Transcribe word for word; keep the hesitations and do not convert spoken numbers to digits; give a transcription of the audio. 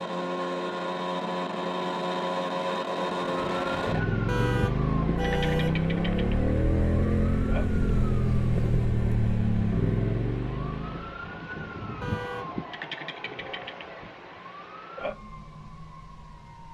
(no speech)